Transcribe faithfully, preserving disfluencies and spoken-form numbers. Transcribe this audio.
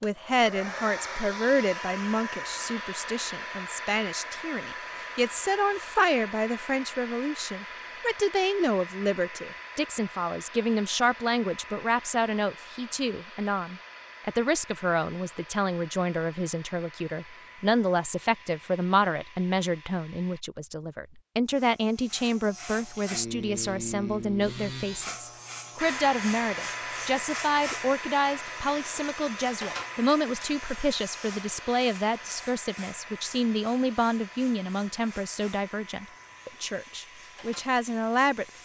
with head and hearts perverted by monkish superstition and Spanish tyranny, yet set on fire by the French Revolution. What do they know of liberty? Dixon follows, giving them sharp language, but raps out an oath, he too, anon. At the risk of her own, was the telling rejoinder of his interlocutor, none the less effective for the moderate and measured tone in which it was delivered. Enter that antechamber of birth where the studious are assembled, and note their faces. Cribbed out of Meredith, Jessified, orchidized, polysemical Jesuit. The moment was too propitious for the display of that discursiveness which seemed the only bond of union among tempers so divergent. The church, which has an elaborate